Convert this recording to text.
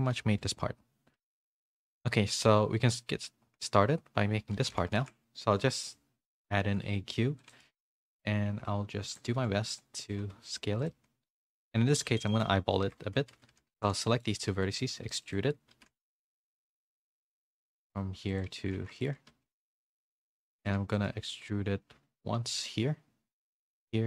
much made this part. Okay, so we can get started by making this part now. So I'll just add in a cube and I'll just do my best to scale it. And in this case, I'm going to eyeball it a bit. I'll select these two vertices, extrude it from here to here. And I'm going to extrude it once here,